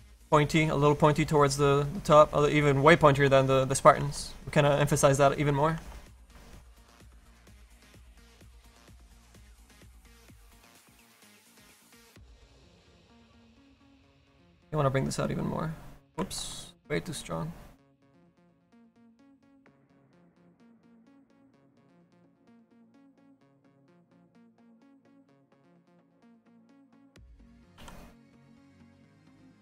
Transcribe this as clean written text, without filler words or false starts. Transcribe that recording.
pointy, a little pointy towards the top, even way pointier than the Spartans. We kind of emphasize that even more. I want to bring this out even more. Whoops, way too strong.